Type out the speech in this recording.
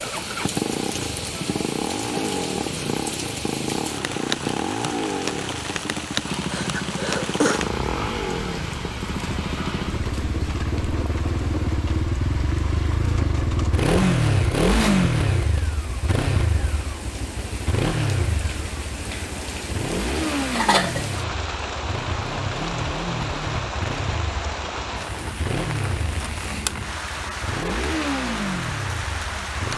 (no speech)